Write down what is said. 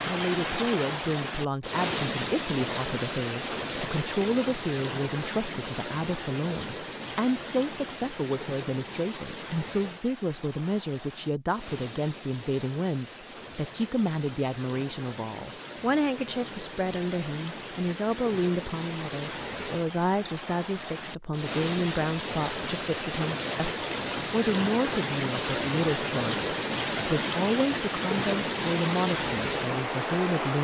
a later period during the prolonged absence in Italy of Otto III, the control of affairs was entrusted to the abbess alone. And so successful was her administration, and so vigorous were the measures which she adopted against the invading Wends, that she commanded the admiration of all. One handkerchief was spread under him, and his elbow leaned upon another, while his eyes were sadly fixed upon the green and brown spot which afflicted him. West, or the north of Europe that glitters first, it was always the convent or the monastery that was the home of